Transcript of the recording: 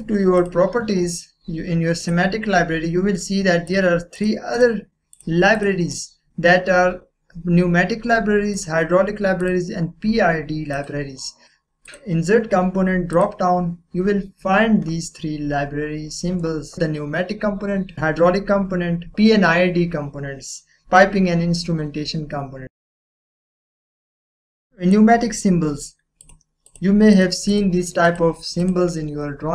to your properties, in your semantic library, you will see that there are 3 other libraries that are pneumatic libraries, hydraulic libraries, and PID libraries. Insert component drop down, you will find these 3 library symbols: the pneumatic component, hydraulic component, PID components, piping and instrumentation component. Pneumatic symbols. You may have seen these type of symbols in your drawing.